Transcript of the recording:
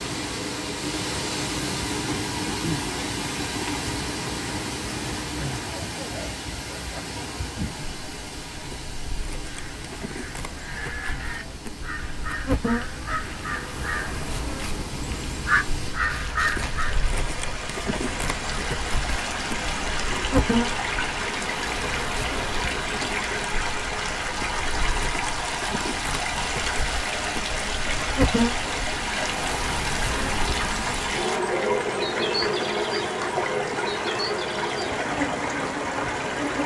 (no speech)